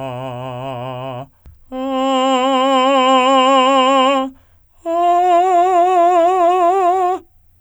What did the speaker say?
(no speech)